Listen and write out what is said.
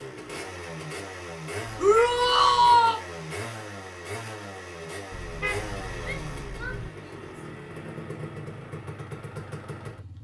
(no speech)